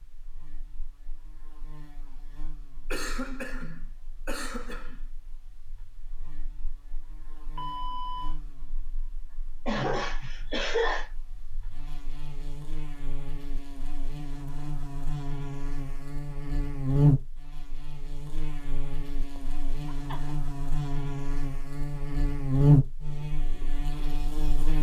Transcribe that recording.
(no speech)